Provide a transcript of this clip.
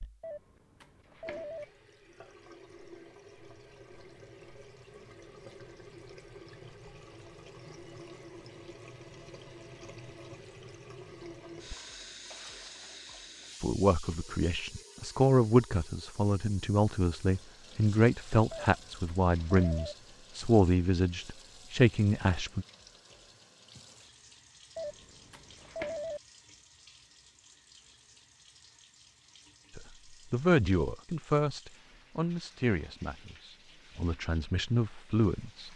For work of creation. A score of woodcutters followed him tumultuously, in great felt hats with wide brims, swarthy-visaged, shaking ash. The verdure conversed on mysterious matters, on the transmission of fluids,